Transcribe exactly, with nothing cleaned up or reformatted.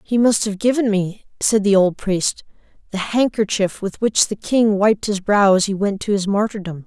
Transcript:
"He must have given me," said the old priest, "the handkerchief with which the king wiped his brow as he went to his martyrdom."